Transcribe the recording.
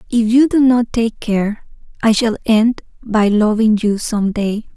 If you do not take care, I shall end by loving you someday.